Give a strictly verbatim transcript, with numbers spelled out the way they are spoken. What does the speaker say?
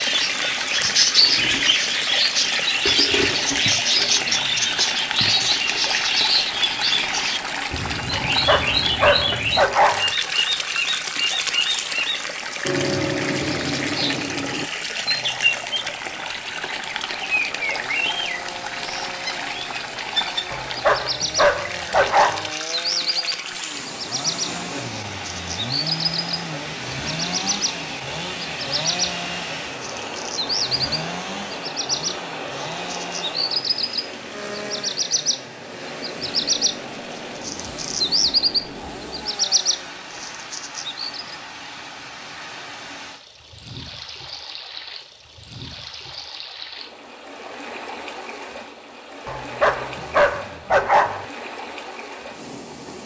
(no speech)